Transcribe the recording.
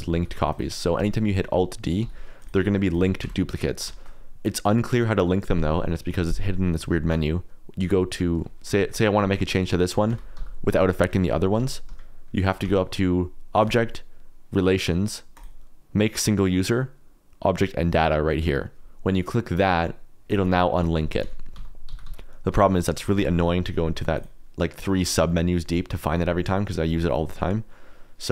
to linked copies. So anytime you hit Alt-D, they're going to be linked duplicates. It's unclear how to link them though, and it's because it's hidden in this weird menu. You go to, say I want to make a change to this one without affecting the other ones. You have to go up to Object, Relations, Make Single User, Object and Data right here. When you click that, it'll now unlink it. The problem is that's really annoying to go into that like 3 sub menus deep to find it every time because I use it all the time.